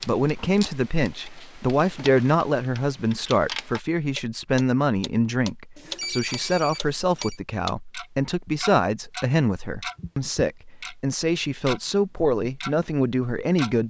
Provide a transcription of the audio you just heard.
But when it came to the pinch, the wife dared not let her husband start, for fear he should spend the money in drink. So she set off herself with the cow, and took besides a hen with her. Sick, and say she felt so poorly nothing would do her any good